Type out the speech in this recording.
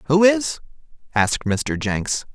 "Who is?" asked Mr. Jenks.